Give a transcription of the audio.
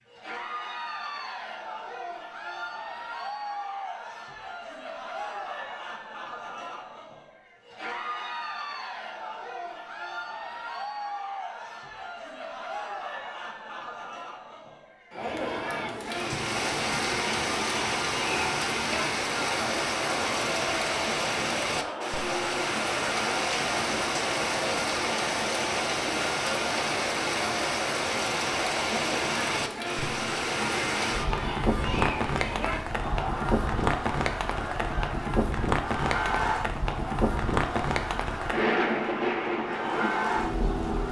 (no speech)